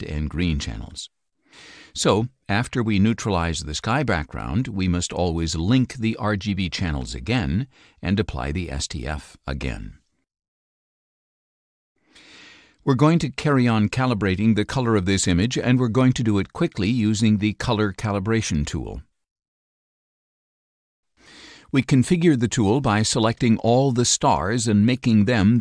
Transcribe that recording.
and green channels. So, after we neutralize the sky background, we must always link the RGB channels again and apply the STF again. We're going to carry on calibrating the color of this image, and we're going to do it quickly using the Color Calibration tool. We configure the tool by selecting all the stars and making them